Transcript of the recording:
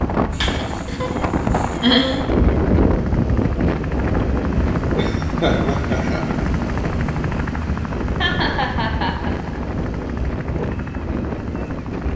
(no speech)